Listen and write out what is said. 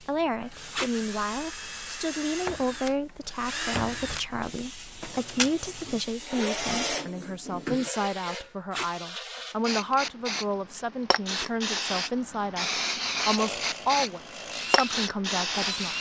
Alaric, in the meanwhile, stood leaning over the taffrail with Charlie, as mute as the fishes beneath him, turning herself inside out for her idol. And when the heart of a girl of 17 turns itself inside out, almost always something comes out that is not